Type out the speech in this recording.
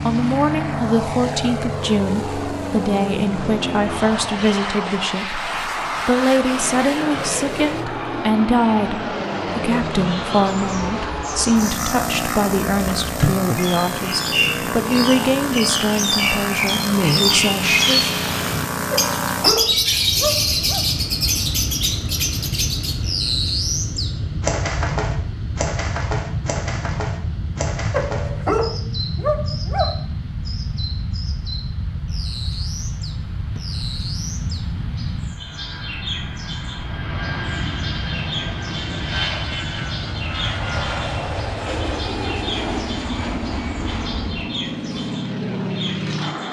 On the morning of the 14th of June, the day in which I first visited the ship, the lady suddenly sickened and died. The captain, for a moment, seemed touched by the earnest appeal of the artist, but he regained his stern composure and merely said,